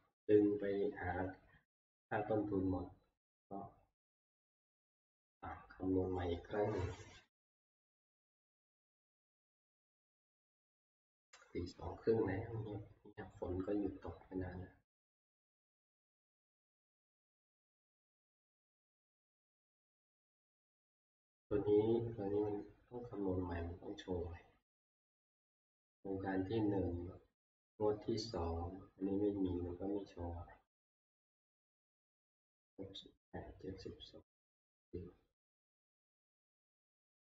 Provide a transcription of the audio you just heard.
ดึงไปหาค่าต้นทุนหมดก็คำนวณใหม่อีกครั้งหนึ่งตีสองครึ่งแล้วเนี่ยฝนก็หยุดตกไปนานแล้วตัวนี้มันต้องคำนวณใหม่มันต้องโชว์โครงการที่1งวดที่2อันนี้ไม่มีมันก็ไม่โชว์68 72